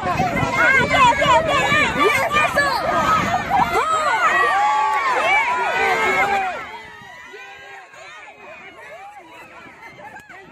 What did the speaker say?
(no speech)